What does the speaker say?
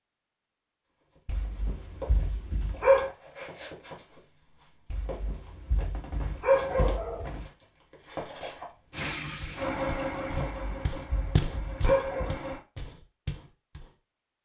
(no speech)